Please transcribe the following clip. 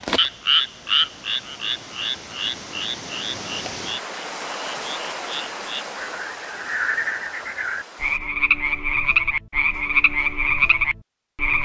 (no speech)